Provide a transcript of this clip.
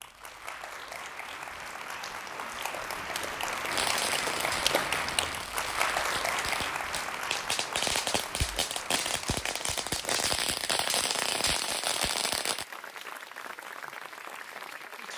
(no speech)